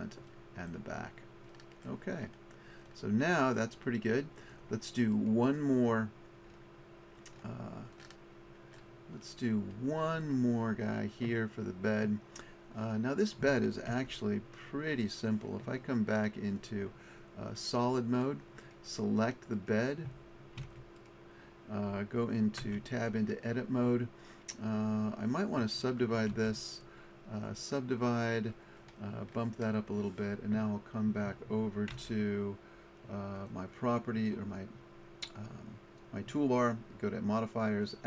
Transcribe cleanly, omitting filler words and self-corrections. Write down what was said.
and the back. Okay, so now that's pretty good. Let's do one more. Let's do one more guy here for the bed. Now this bed is actually pretty simple. If I come back into solid mode, select the bed, go into tab into edit mode. I might want to subdivide this, subdivide, bump that up a little bit, and now I'll come back over to my property or my toolbar, go to modifiers,